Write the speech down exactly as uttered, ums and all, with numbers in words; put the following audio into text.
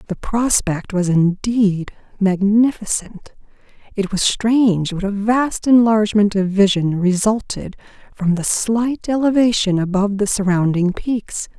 The prospect was indeed magnificent. It was strange what a vast enlargement of vision resulted from the slight elevation above the surrounding peaks.